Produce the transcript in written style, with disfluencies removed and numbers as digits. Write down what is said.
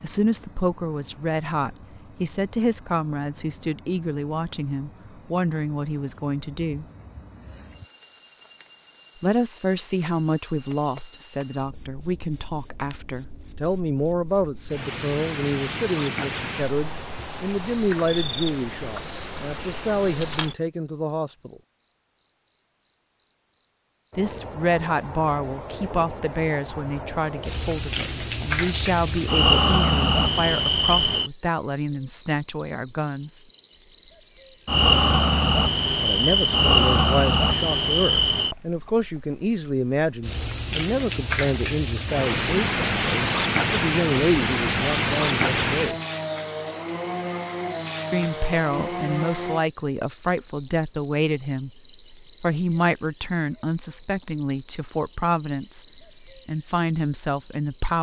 As soon as the poker was red hot, he said to his comrades, who stood eagerly watching him, wondering what he was going to do. "Let us first see how much we've lost," said the doctor. "We can talk after." "Tell me more about it," said the Colonel, when he was sitting with Mr. Kettering in the dimly lighted jewelry shop, after Sally had been taken to the hospital. "This red-hot bar will keep off the bears when they try to get hold of it, and we shall be able easily to fire across it without letting them snatch away our guns." "But I never swung those wires to shock her, and of course you can easily imagine I never could plan to injure Sally Page that way, like a young lady who was knocked down the other day." Extreme peril and most likely a frightful death awaited him, for he might return unsuspectingly to Fort Providence and find himself in the power